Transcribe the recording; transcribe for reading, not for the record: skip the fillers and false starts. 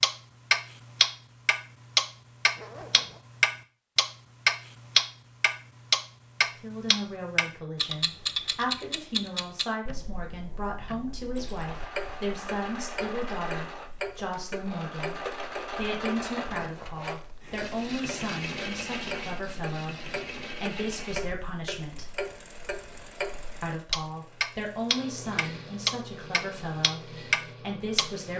Killed in a railroad collision. After the funeral, Cyrus Morgan brought home to his wife their son's little daughter, Jocelyn Morgan. They had been too proud of Paul. Their only son was such a clever fellow, and this was their punishment. Out of Paul. Their only son was such a clever fellow, and this was their